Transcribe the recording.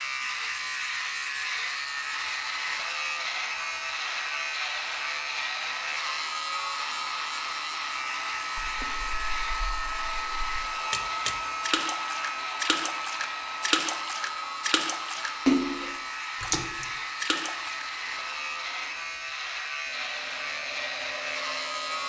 (no speech)